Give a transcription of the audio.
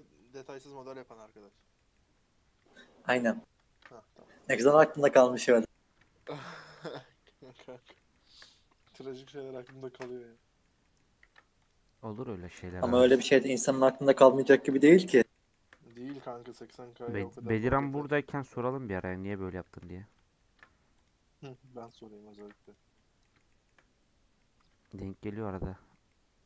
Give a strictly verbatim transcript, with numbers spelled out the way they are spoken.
detaysız model yapan arkadaş. Aynen. Ha, tamam. Ne güzel aklımda kalmış öyle. Trajik şeyler aklımda kalıyor ya. Olur öyle şeyler. Ama abi. Öyle bir şey de insanın aklında kalmayacak gibi değil ki. Değil kanka, seksen K'ya Be o kadar. Beliran buradayken soralım bir araya niye böyle yaptın diye. Ben sorayım özellikle. Denk geliyor arada.